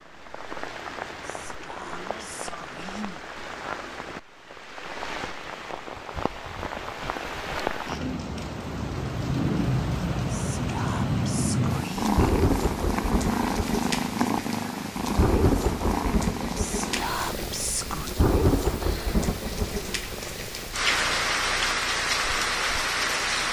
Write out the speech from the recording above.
(no speech)